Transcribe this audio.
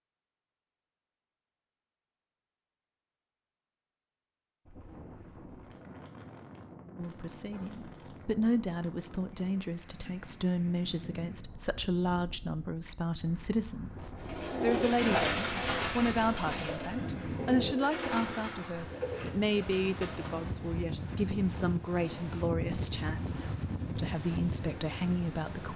proceeding, but no doubt it was thought dangerous to take stern measures against such a large number of Spartan citizens. There is a lady there, one of our party in fact, and I should like to ask after her. It may be that the gods will yet give him some great and glorious chance. To have the inspector hanging about the